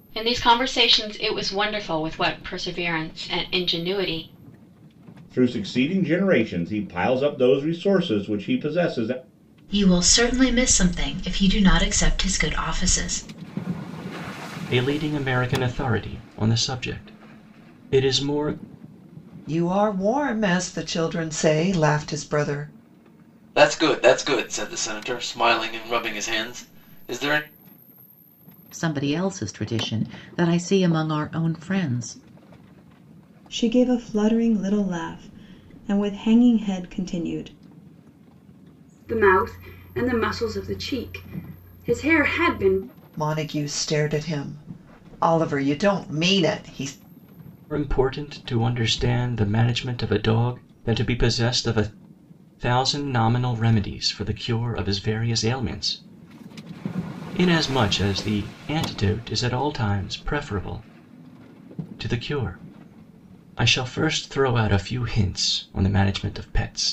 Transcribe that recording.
In these conversations it was wonderful with what perseverance and ingenuity. Through succeeding generations he piles up those resources which he possesses. You will certainly miss something if you do not accept his good offices. A leading American authority on the subject. It is more... You are warm, as the children say, laughed his brother. That's good, said the senator, smiling and rubbing his hands. Is there any... Somebody else's tradition that I see among our own friends. She gave a fluttering little laugh, and with hanging head continued. The mouth and the muscles of the cheek. His hair had been... Montague stared at him. Oliver, you don't mean it, he's... More important to understand the management of a dog than to be possessed of 1,000 nominal remedies for the cure of his various ailments. Inasmuch as the antidote is at all times preferable to the cure. I shall first throw out a few hints on the management of pets.